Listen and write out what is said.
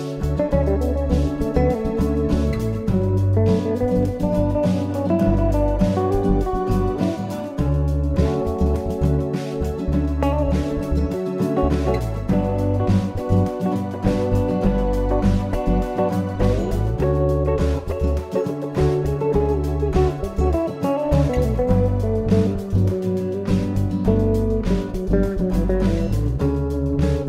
(no speech)